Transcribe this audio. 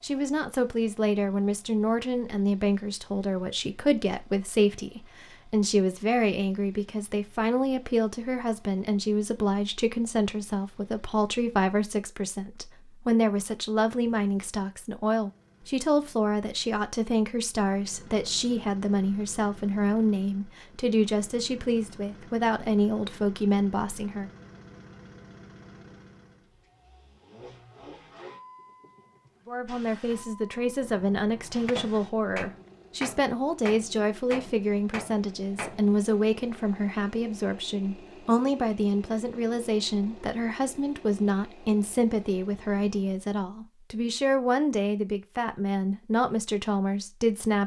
She was not so pleased later when Mr. Norton and the bankers told her what she could get with safety, and she was very angry because they finally appealed to her husband and she was obliged to content herself with a paltry 5 or 6%, when there were such lovely mining stocks and oil. She told Flora that she ought to thank her stars that she had the money herself in her own name to do just as she pleased with, without any old folky men bossing her. Bore upon their faces the traces of an unextinguishable horror. She spent whole days joyfully figuring percentages, and was awakened from her happy absorption only by the unpleasant realization that her husband was not in sympathy with her ideas at all. To be sure, one day the big fat man, not Mr. Chalmers, did snap